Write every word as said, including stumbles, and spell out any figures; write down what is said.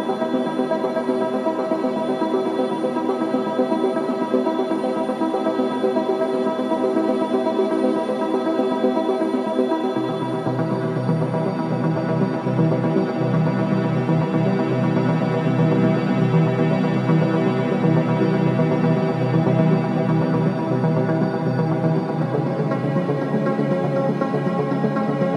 (no speech)